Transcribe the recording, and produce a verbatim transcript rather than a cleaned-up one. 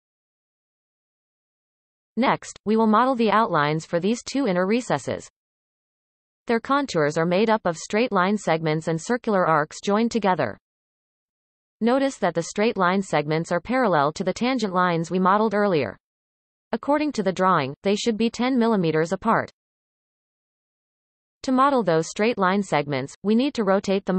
Next, we will model the outlines for these two inner recesses. Their contours are made up of straight line segments and circular arcs joined together. Notice that the straight line segments are parallel to the tangent lines we modeled earlier. According to the drawing, they should be ten millimeters apart. To model those straight line segments, we need to rotate the